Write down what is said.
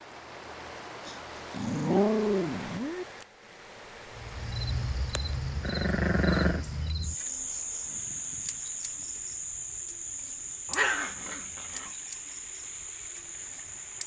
(no speech)